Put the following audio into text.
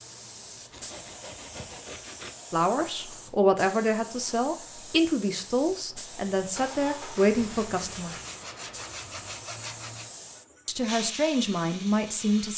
flowers or whatever they had to sell into these stalls and then sat there waiting for customers. To her strange mind might seem to